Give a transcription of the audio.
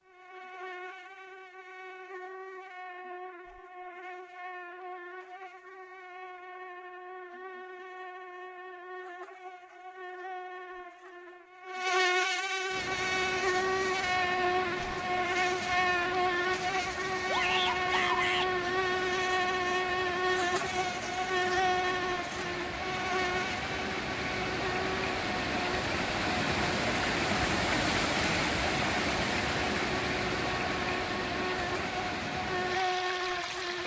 (no speech)